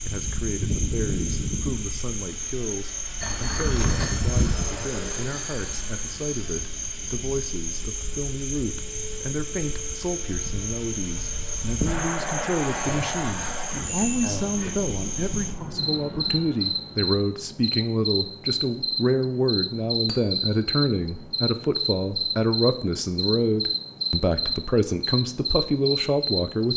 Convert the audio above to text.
has created the fairies, whom the sunlight kills, and fairies rises again in our hearts at the sight of it, the voices of the filmy Ruth, and their faint, soul-piercing melodies. Never lose control of the machine. You always sound the bell on every possible opportunity. They rode, speaking little, just a rare word now and then, at a turning, at a footfall, at a roughness in the road. And back to the present comes the puffy little shop walker with